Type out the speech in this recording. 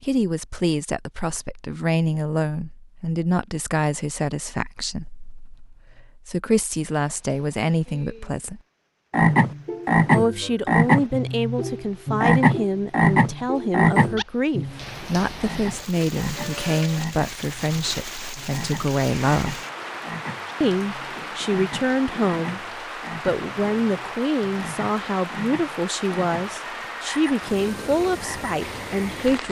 Kitty was pleased at the prospect of reigning alone, and did not disguise her satisfaction. So Christie's last day was anything but pleasant. Oh, if she'd only been able to confide in him and tell him of her grief. Not the first maiden who came but for friendship and took away love. She returned home, but when the queen saw how beautiful she was, she became full of spite and hatred